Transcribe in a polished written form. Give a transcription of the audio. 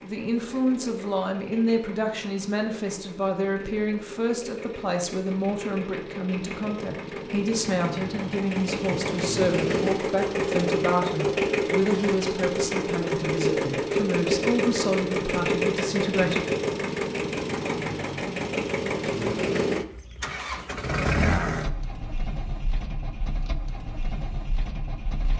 The influence of lime in their production is manifested by their appearing first at the place where the mortar and brick come into contact. He dismounted and, giving his horse to a servant, walked back with them to Barton, whither he was purposely coming to visit them. To move, all the soluble part of the disintegrated.